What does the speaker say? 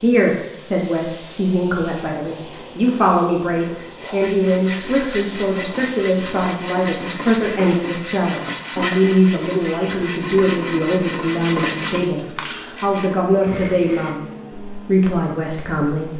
"Here," said West, seizing Colette by the wrist. "You follow me, Braith." And he ran swiftly toward the circular spot of light at the further end of the cell. "Only me's a little likely to do it as the oldest man in the stable." "How's the governor today, ma'am?" replied West calmly.